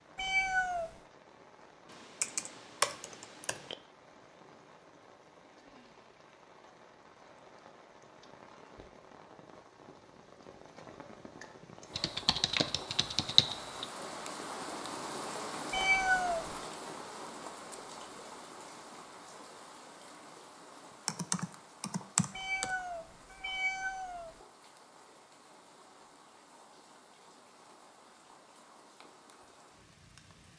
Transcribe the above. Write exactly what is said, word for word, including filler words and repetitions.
(no speech)